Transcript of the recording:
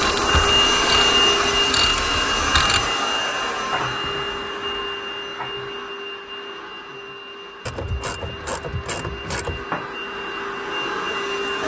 (no speech)